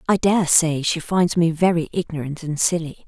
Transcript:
I dare say she finds me very ignorant and silly.